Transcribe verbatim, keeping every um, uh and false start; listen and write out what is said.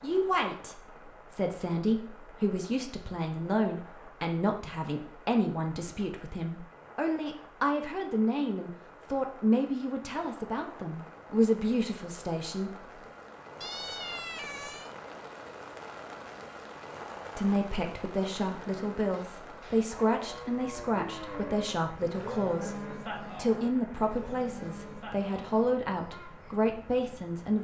"You wait," said Sandy, who was used to playing alone, and not to having any one dispute with him. "Only I have heard the name, and thought maybe you would tell us about them. It was a beautiful station and they pecked with their sharp little bills. They scratched and they scratched with their sharp little claws, till in the proper places they had hollowed out great basins and